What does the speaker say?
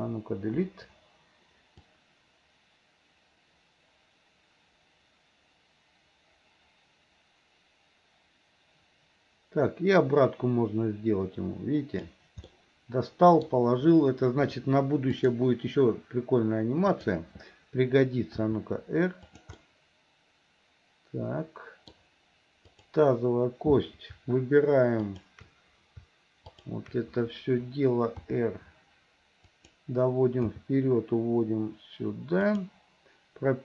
Nu-că delete. Так, и обратку можно сделать ему, видите? Достал, положил, это значит на будущее будет еще прикольная анимация. Пригодится, ну-ка, R. Так, тазовая кость, выбираем вот это все дело R. Доводим вперед, уводим сюда.